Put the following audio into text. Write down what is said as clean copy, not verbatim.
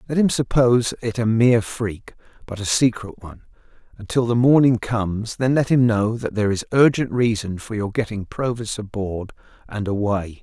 Let him suppose it a mere freak, but a secret one. Until the morning comes, then let him know that there is urgent reason for your getting Provis aboard and away.